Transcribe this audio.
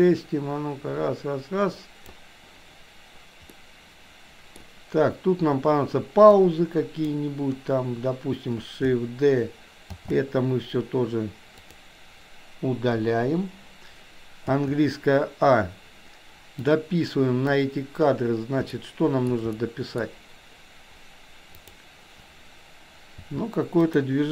Тестим, а ну-ка, раз. Так, тут нам понадобятся паузы какие-нибудь, там, допустим, Shift-D. Это мы все тоже удаляем. Английское А. Дописываем на эти кадры, значит, что нам нужно дописать? Ну, какое-то движение.